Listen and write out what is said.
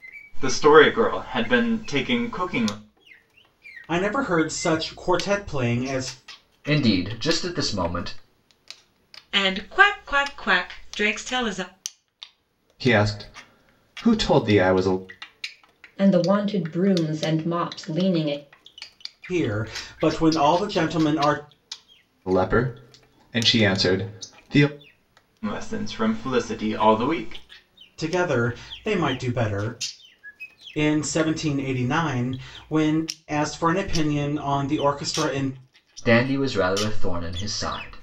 The Story Girl had been taking cooking. I never heard such quartet playing as... Indeed, just at this moment. And quack, quack, quack, Drake's tail is up. He asked, "Who told thee I was a..." And the wanted brooms and mops leaning it. Here, but when all the gentlemen are... Leper? And she answered, "The..." Lessons from Felicity all the week. Together, they might do better. In 1789, when asked for an opinion on the orchestra in... Dandy was rather a thorn in his side.